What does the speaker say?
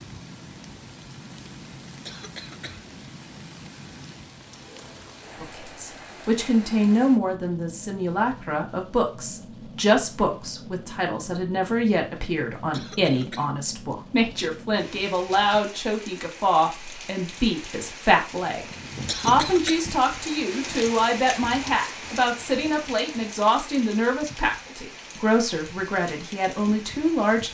which contained no more than the simulacra of books. Just books with titles that had never yet appeared on any honest book. Major Flint gave a loud, choky guffaw and beat his fat leg. Often she's talked to you, too, I bet my hat, about sitting up late and exhausting the nervous faculty. Grocer regretted he had only 2 large